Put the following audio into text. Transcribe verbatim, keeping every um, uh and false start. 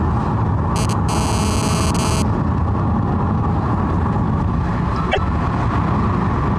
(no speech)